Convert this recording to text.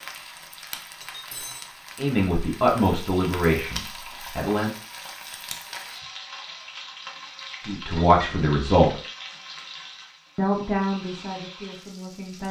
aiming with the utmost deliberation. At length, to watch for the result. Knelt down beside a fearsome-looking bed.